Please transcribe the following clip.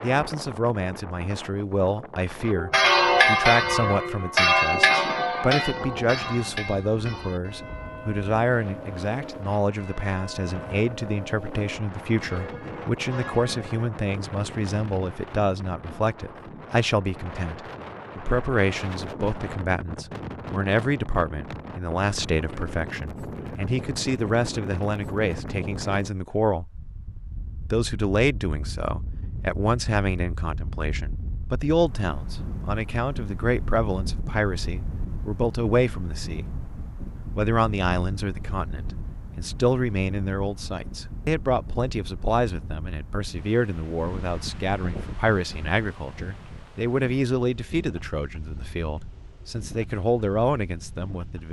The absence of romance in my history will, I fear, detract somewhat from its interests, but if it be judged useful by those inquirers who desire an exact knowledge of the past as an aid to the interpretation of the future, which in the course of human things must resemble if it does not reflect it, I shall be content. The preparations of both the combatants were in every department in the last state of perfection, and he could see the rest of the Hellenic race taking sides in the quarrel, those who delayed doing so at once having it in contemplation. But the old towns, on account of the great prevalence of piracy, were built away from the sea, whether on the islands or the continent, and still remain in their old sites. They had brought plenty of supplies with them, and had persevered in the war without scattering for piracy and agriculture. They would have easily defeated the Trojans in the field, since they could hold their own against them with the